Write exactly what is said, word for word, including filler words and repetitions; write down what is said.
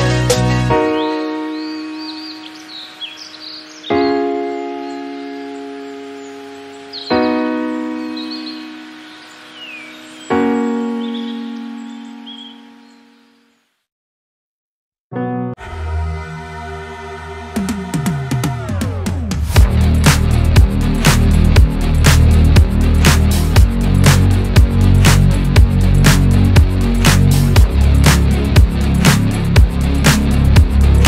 (no speech)